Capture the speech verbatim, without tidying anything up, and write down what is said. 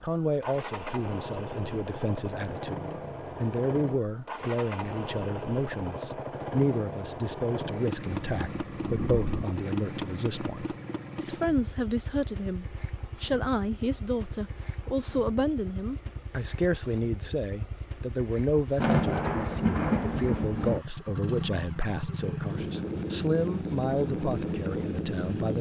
Conway also threw himself into a defensive attitude, and there we were, glaring at each other, motionless, neither of us disposed to risk an attack, but both on the alert to resist one. His friends have deserted him. Shall I, his daughter, also abandon him? I scarcely need say that there were no vestiges to be seen of the fearful gulfs over which I had passed so cautiously. Slim, mild apothecary in the town by the